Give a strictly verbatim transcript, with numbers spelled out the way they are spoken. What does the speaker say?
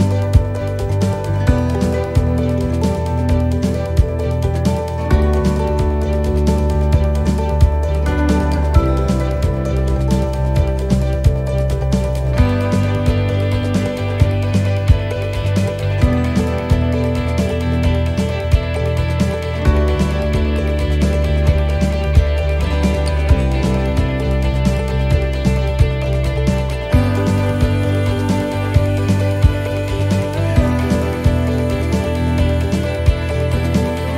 (no speech)